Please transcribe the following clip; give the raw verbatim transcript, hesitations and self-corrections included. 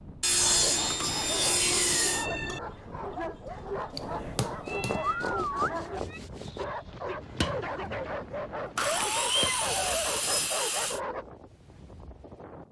(no speech)